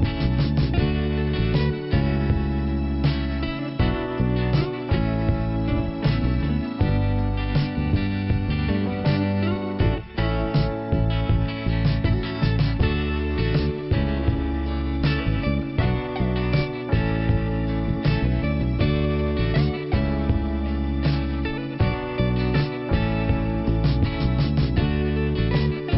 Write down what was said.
(no speech)